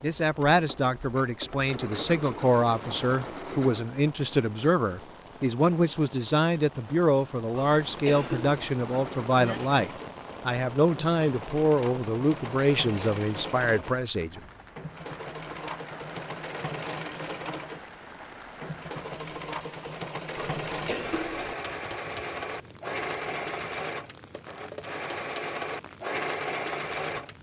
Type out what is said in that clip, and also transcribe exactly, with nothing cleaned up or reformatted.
This apparatus, Doctor Bird explained to the Signal Corps officer, who was an interested observer, is one which was designed at the Bureau for the large-scale production of ultraviolet light. I have no time to pore over the lucubrations of an inspired press agent.